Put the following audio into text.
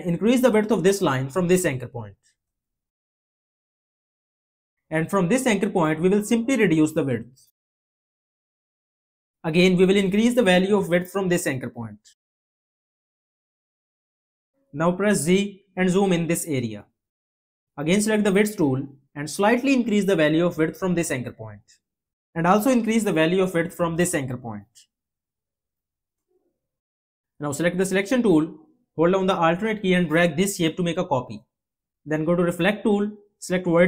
increase the breadth of this line from this anchor point. And from this anchor point, we will simply reduce the width. Again, we will increase the value of width from this anchor point. Now press Z and zoom in this area. Again, select the width tool and slightly increase the value of width from this anchor point. And also increase the value of width from this anchor point. Now select the selection tool, hold down the alternate key and drag this shape to make a copy. Then go to reflect tool, select void